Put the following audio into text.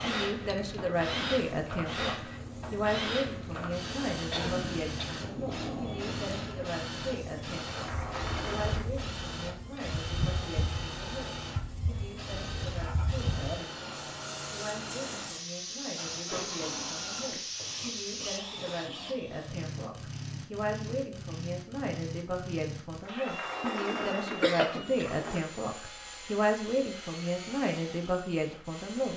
See if that is the right way at 10 o'clock. You are waiting for me outside and will not be anymore. See if that is the right way at 10 o'clock. You are waiting for me outside and will not be anymore. See if that is the right way at 10 o'clock. You are waiting for me outside and will not be anymore. See if that is the right way at 10 o'clock. You are waiting for me outside and will not be anymore. See if that is the right way at 10 o'clock. You are waiting for me outside and will not be anymore.